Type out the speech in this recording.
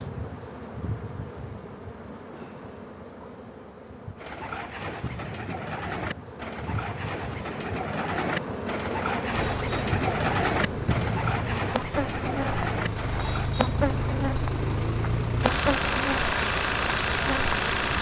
(no speech)